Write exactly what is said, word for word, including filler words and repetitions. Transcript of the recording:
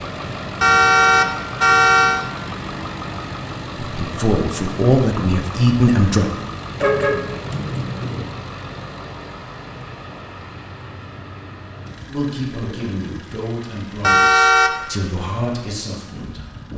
For, for all that we have eaten and drunk. We'll keep on giving you gold and bronze till your heart is softened.